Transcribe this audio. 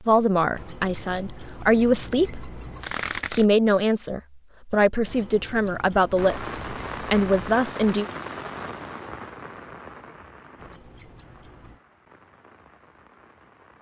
"Valdemar," I said, "are you asleep?" He made no answer, but I perceived a tremor about the lips, and was thus induced